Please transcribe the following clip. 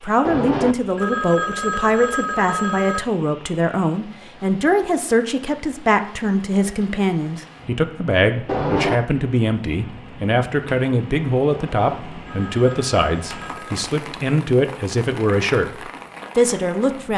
Crowder leaped into the little boat which the pirates had fastened by a tow rope to their own, and during his search he kept his back turned to his companions. He took the bag, which happened to be empty, and after cutting a big hole at the top and 2 at the sides, he slipped into it as if it were a shirt. Visitor looked round.